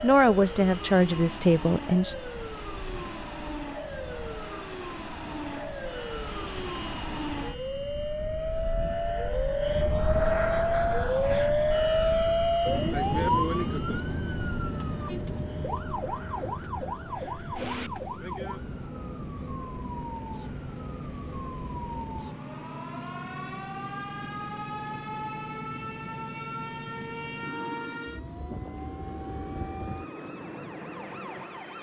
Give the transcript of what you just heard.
Nora was to have charge of this table, and we have a warning system. Thank you.